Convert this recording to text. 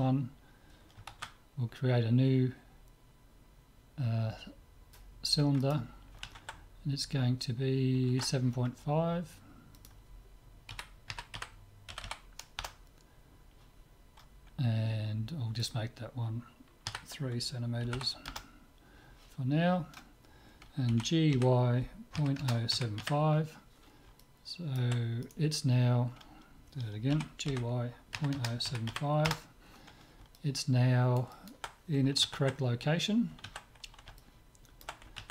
one. We'll create a new cylinder, and it's going to be 7.5. And I'll just make that one 3 centimeters for now, and GY 0.075. So it's now, do it again, GY 0.075. It's now in its correct location.